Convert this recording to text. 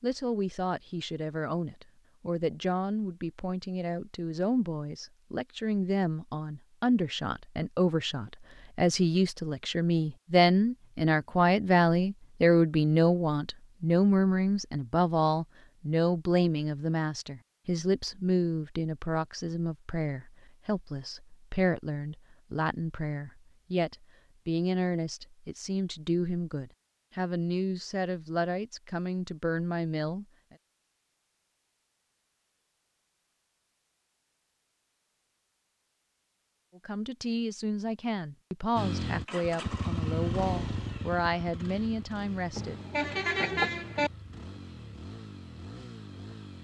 Little we thought he should ever own it, or that John would be pointing it out to his own boys, lecturing them on undershot and overshot, as he used to lecture me. Then, in our quiet valley, there would be no want, no murmurings, and above all, no blaming of the master. His lips moved in a paroxysm of prayer, helpless, parrot-learned, Latin prayer. Yet, being in earnest, it seemed to do him good. Have a new set of Luddites coming to burn my mill? Will come to tea as soon as I can. He paused halfway up on a low wall, where I had many a time rested.